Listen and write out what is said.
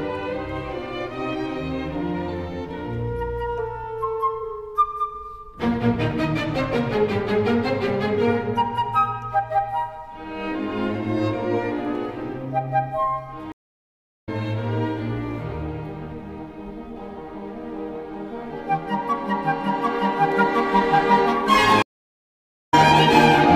(no speech)